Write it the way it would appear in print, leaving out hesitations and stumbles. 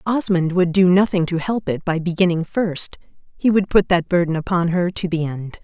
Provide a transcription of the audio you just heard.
Osmond would do nothing to help it by beginning first. He would put that burden upon her to the end.